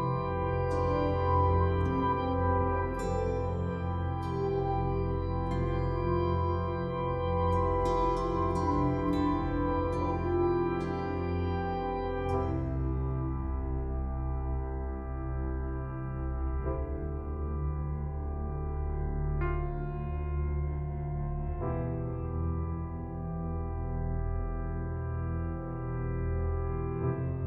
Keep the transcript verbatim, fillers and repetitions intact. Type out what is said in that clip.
(no speech)